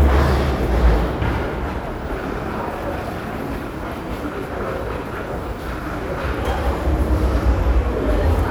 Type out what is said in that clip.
(no speech)